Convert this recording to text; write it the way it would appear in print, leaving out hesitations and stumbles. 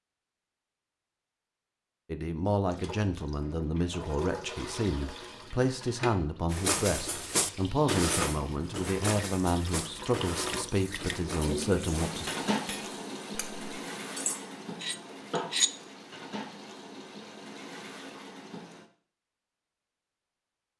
more like a gentleman than the miserable wretch he seemed, placed his hand upon his breast, and pausing for a moment with the air of a man who struggles to speak but is uncertain what to...